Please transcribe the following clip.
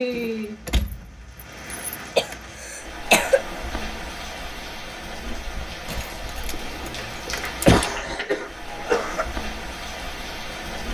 (no speech)